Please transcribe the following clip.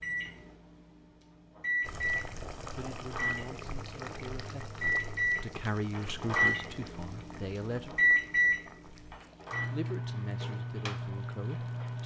To carry your scruples too far, they a letter. Liberty Messrs. Biddulph & Co.